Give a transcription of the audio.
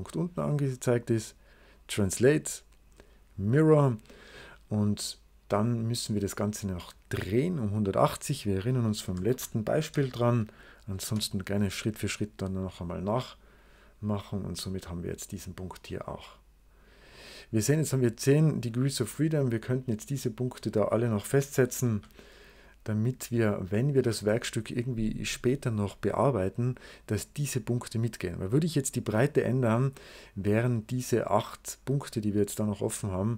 unten angezeigt ist, Translate, Mirror, und dann müssen wir das Ganze noch drehen um 180. Wir erinnern uns vom letzten Beispiel dran, ansonsten gerne Schritt für Schritt dann noch einmal nachmachen, und somit haben wir jetzt diesen Punkt hier auch. Wir sehen, jetzt haben wir 10 Degrees of Freedom. Wir könnten jetzt diese Punkte da alle noch festsetzen, damit wir, wenn wir das Werkstück irgendwie später noch bearbeiten, dass diese Punkte mitgehen. Weil würde ich jetzt die Breite ändern, wären diese 8 Punkte, die wir jetzt da noch offen haben,